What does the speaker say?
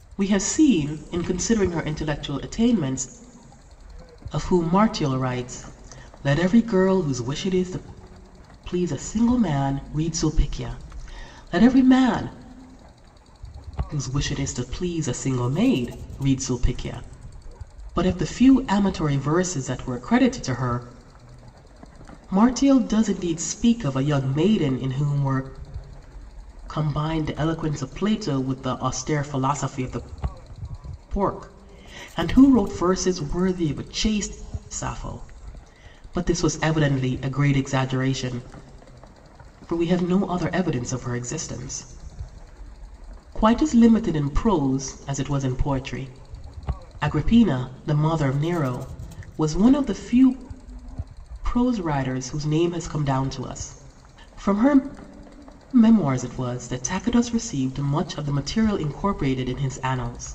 We have seen, in considering her intellectual attainments, of whom Martial writes, "Let every girl whose wish it is to please a single man read Sulpicia. Let every man whose wish it is to please a single maid read Sulpicia." But of the few amatory verses that were credited to her, Martial does indeed speak of a young maiden in whom were combined the eloquence of Plato with the austere philosophy of the pork, and who wrote verses worthy of a chaste Sappho. But this was evidently a great exaggeration, for we have no other evidence of her existence. Quite as limited in prose as it was in poetry, Agrippina, the mother of Nero, was one of the few prose writers whose name has come down to us. From her memoirs it was that Tacitus received much of the material incorporated in his annals.